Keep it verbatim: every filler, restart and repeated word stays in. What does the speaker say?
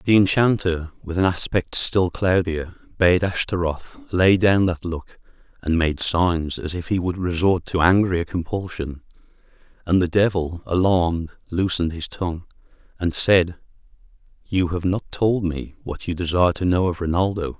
The enchanter, with an aspect still cloudier, bade Ashtaroth lay down that look, and made signs as if he would resort to angrier compulsion. And the devil, alarmed, loosened his tongue, and said, "You have not told me what you desire to know of Rinaldo.